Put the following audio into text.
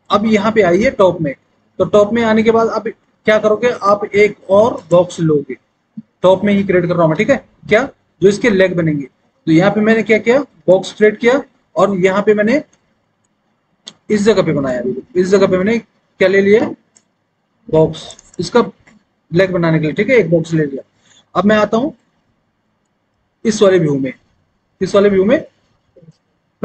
अब यहाँ पे आइए टॉप में। तो टॉप में आने के बाद अब क्या करोगे, आप एक और बॉक्स लोगे, टॉप में ही क्रिएट कर रहा हूं मैं, ठीक है, क्या जो इसके लेग बनेंगे। तो यहाँ पे मैंने क्या किया, बॉक्स क्रिएट किया और यहाँ पे मैंने इस जगह पे बनाया, इस जगह पे मैंने क्या ले लिया, बॉक्स, इसका लेग बनाने के लिए, ठीक है, एक बॉक्स ले लिया। अब मैं आता हूं इस वाले व्यू में,